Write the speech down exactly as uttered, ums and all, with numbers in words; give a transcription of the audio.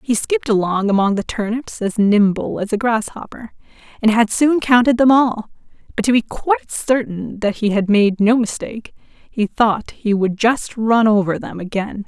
He skipped along among the turnips as nimble as a grasshopper, and had soon counted them all. But to be quite certain that he had made no mistake, he thought he would just run over them again.